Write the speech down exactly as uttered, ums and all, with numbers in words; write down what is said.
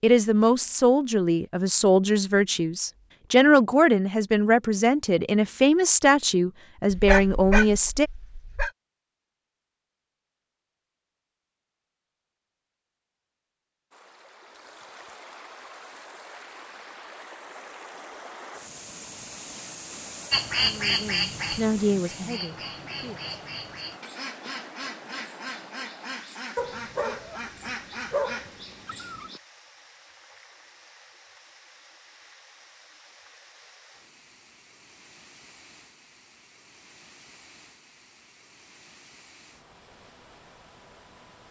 It is the most soldierly of a soldier's virtues. General Gordon has been represented in a famous statue as bearing only a stick. Nardier was haggard.